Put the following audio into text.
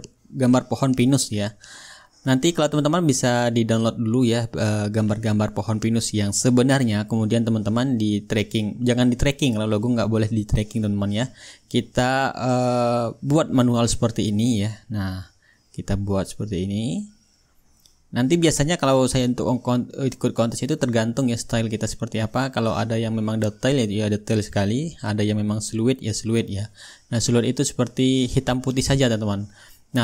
gambar pohon pinus ya. Nanti kalau teman-teman bisa di-download dulu ya gambar-gambar pohon pinus yang sebenarnya, kemudian teman-teman di tracking. Jangan di tracking, kalau logo nggak boleh di tracking teman-teman ya. Kita buat manual seperti ini ya. Nah, kita buat seperti ini. Nanti biasanya kalau saya untuk ikut kontes itu tergantung ya style kita seperti apa. Kalau ada yang memang detail ya detail sekali, ada yang memang fluid ya fluid ya. Nah, fluid itu seperti hitam putih saja teman-teman.